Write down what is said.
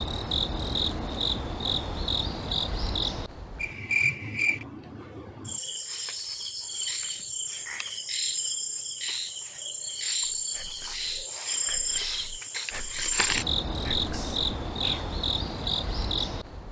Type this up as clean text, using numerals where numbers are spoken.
(no speech)